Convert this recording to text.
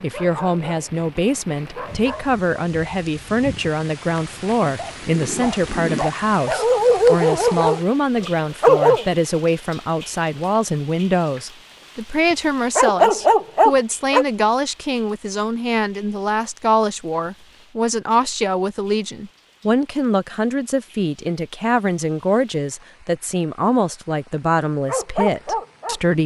If your home has no basement, take cover under heavy furniture on the ground floor, in the center part of the house, or in a small room on the ground floor that is away from outside walls and windows. The praetor Marcellus, who had slain the Gaulish king with his own hand in the last Gaulish war, was in Ostia with a legion. One can look hundreds of feet into caverns and gorges that seem almost like the bottomless pit. Sturdy